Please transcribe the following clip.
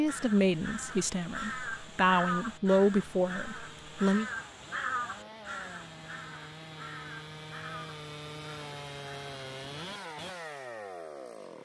of maidens, he stammered, bowing low before her. Let me...